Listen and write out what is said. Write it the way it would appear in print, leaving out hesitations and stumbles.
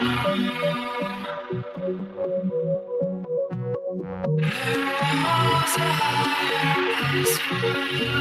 (no speech)